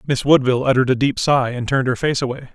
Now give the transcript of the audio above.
Miss Woodville uttered a deep sigh and turned her face away.